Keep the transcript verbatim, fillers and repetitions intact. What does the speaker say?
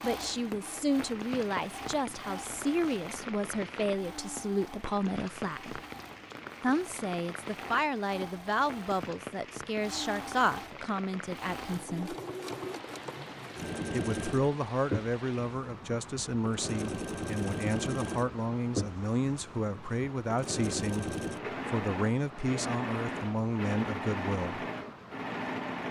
But she was soon to realize just how serious was her failure to salute the palmetto flag. Some say it's the firelight of the valve bubbles that scares sharks off, commented Atkinson. It would thrill the heart of every lover of justice and mercy, and would answer the heart longings of millions who have prayed without ceasing for the reign of peace on earth among men of goodwill.